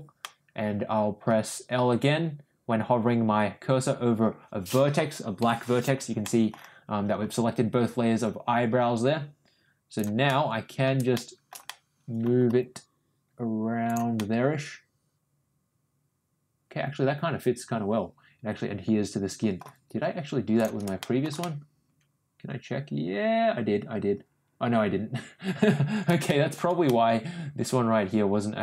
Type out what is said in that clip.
and I'll press L again. When hovering my cursor over a vertex, a black vertex, you can see that we've selected both layers of eyebrows there. So now I can just move it around there-ish. Okay, actually that kind of fits kind of well. It actually adheres to the skin. Did I actually do that with my previous one? Can I check? Yeah, I did. Oh no, I didn't. Okay, that's probably why this one right here wasn't